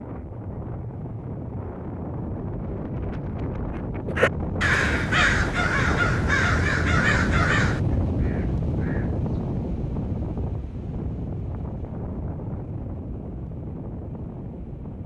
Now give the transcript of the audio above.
(no speech)